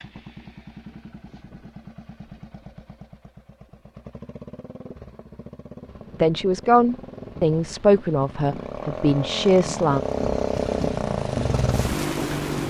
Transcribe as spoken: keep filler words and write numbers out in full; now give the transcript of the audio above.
Then she was gone. Things spoken of her had been sheer slang.